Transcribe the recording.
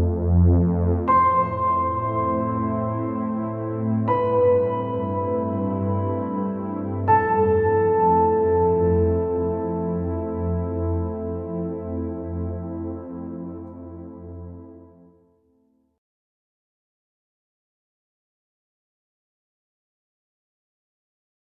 (no speech)